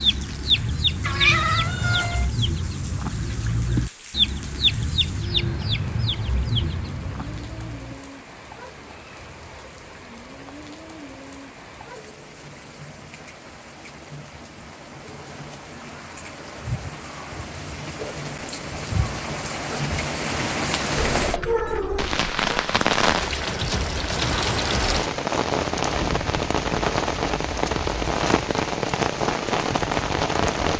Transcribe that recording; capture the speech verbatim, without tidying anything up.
(no speech)